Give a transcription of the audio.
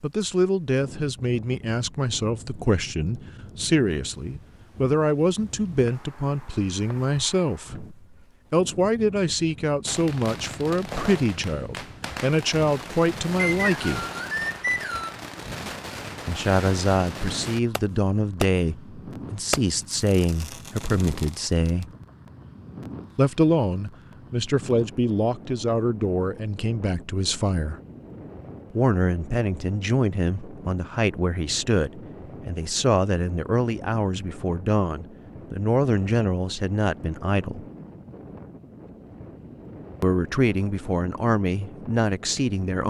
But this little death has made me ask myself the question, seriously, whether I wasn't too bent upon pleasing myself. Else why did I seek out so much for a pretty child, and a child quite to my liking? And Shahrazad perceived the dawn of day, and ceased saying her permitted say. Left alone, Mr. Fledgeby locked his outer door and came back to his fire. Warner and Pennington joined him on the height where he stood, and they saw that in the early hours before dawn, the Northern generals had not been idle. They were retreating before an army not exceeding their